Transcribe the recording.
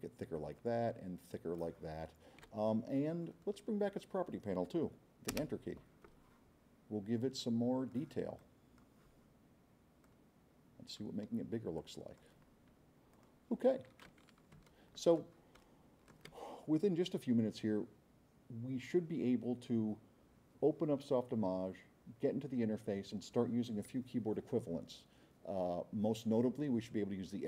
get thicker like that and thicker like that. And let's bring back its property panel too, the Enter key. We'll give it some more detail. Let's see what making it bigger looks like. Okay, so within just a few minutes here, we should be able to open up Softimage, get into the interface, and start using a few keyboard equivalents. Most notably, we should be able to use the